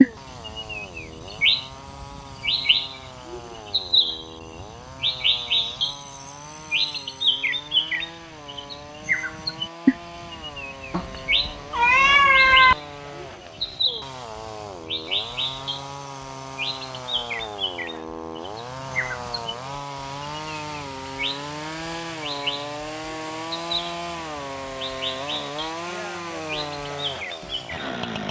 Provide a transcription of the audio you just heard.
(no speech)